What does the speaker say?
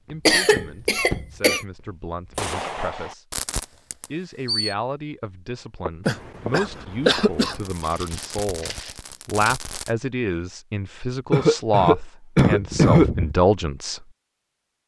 Imprisonment, says Mr. Blunt in his preface, is a reality of discipline most useful to the modern soul, lapped as it is in physical sloth and self-indulgence.